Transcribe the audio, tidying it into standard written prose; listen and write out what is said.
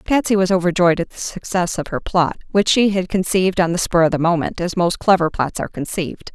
Patsy was overjoyed at the success of her plot, which she had conceived on the spur of the moment, as most clever plots are conceived.